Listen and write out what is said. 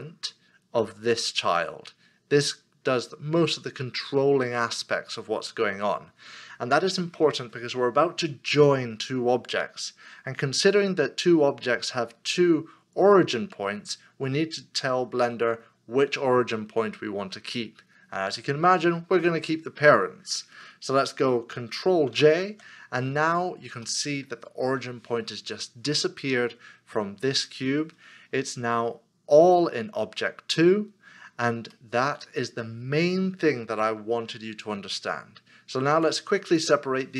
of this child. This does most of the controlling aspects of what's going on. And that is important because we're about to join two objects. And considering that two objects have two origin points, we need to tell Blender which origin point we want to keep. And as you can imagine, we're going to keep the parents. So let's go Control J, and now you can see that the origin point has just disappeared from this cube. It's now all in Object 2. And that is the main thing that I wanted you to understand. So now let's quickly separate these.